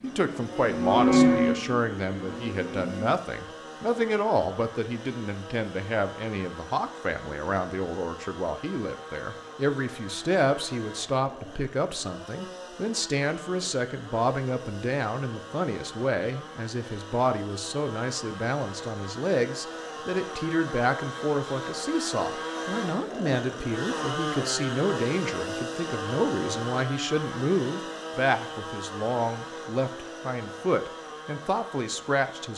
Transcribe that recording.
He took them quite modestly, assuring them that he had done nothing at all, but that he didn't intend to have any of the Hawk family around the old orchard while he lived there. Every few steps he would stop to pick up something, then stand for a second bobbing up and down in the funniest way, as if his body was so nicely balanced on his legs that it teetered back and forth like a seesaw. Why not? Demanded Peter, for he could see no danger and could think of no reason why he shouldn't move back with his long left hind foot, and thoughtfully scratched his